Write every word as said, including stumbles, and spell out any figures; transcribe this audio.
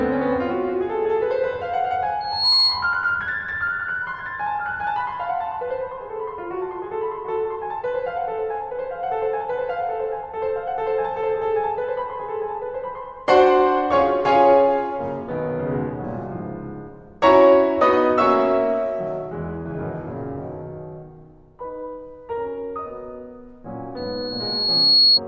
(no speech)